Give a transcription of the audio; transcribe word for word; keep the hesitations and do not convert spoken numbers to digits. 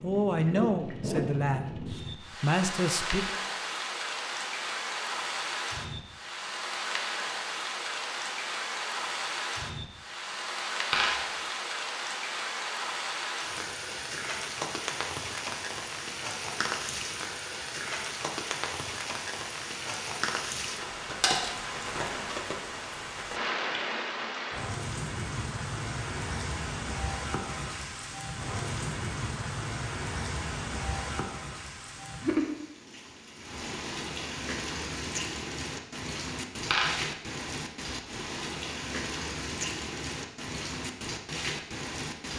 "Oh, I know," said the lad. "Master, speak."